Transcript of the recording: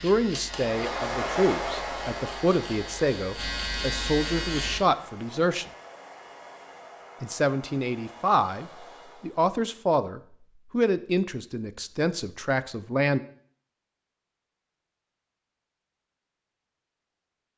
During the stay of the troops at the foot of the Otsego, a soldier was shot for desertion. In 1785, the author's father, who had an interest in extensive tracts of land